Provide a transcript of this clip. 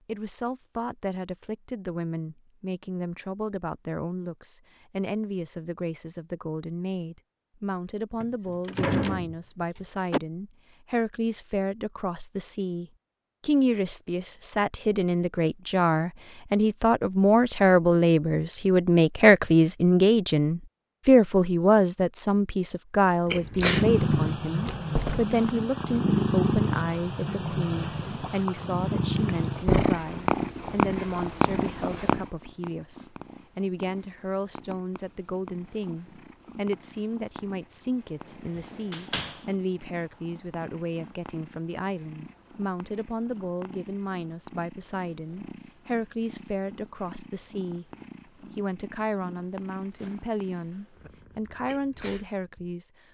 It was self-thought that had afflicted the women, making them troubled about their own looks, and envious of the graces of the Golden Maid. Mounted upon the bull given Minos by Poseidon, Heracles fared across the sea. King Eurystheus sat hidden in the great jar, and he thought of more terrible labours he would make Heracles engage in. Fearful he was that some piece of guile was being laid upon him, but then he looked into the open eyes of the queen, and he saw that she meant no guile. And then the monster beheld the cup of Helios, and he began to hurl stones at the golden thing, and it seemed that he might sink it in the sea, and leave Heracles without a way of getting from the island. Mounted upon the bull given Minos by Poseidon, Heracles fared across the sea. He went to Chiron on the mountain Pelion, and Chiron told Heracles